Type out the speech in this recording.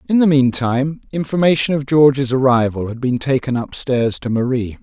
In the meantime, information of George's arrival had been taken upstairs to Marie.